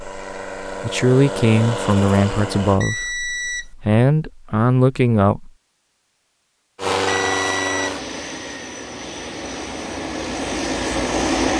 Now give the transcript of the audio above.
It surely came from the ramparts above, and on looking up,